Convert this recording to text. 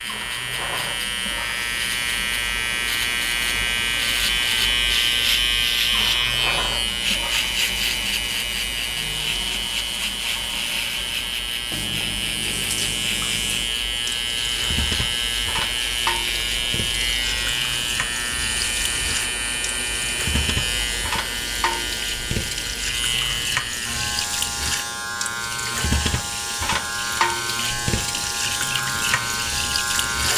(no speech)